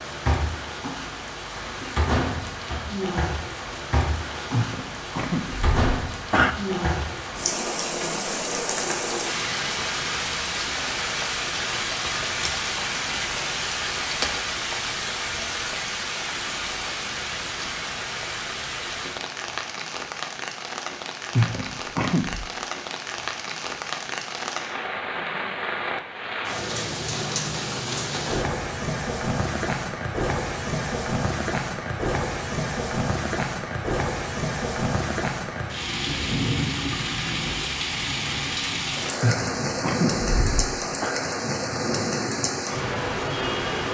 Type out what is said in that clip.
(no speech)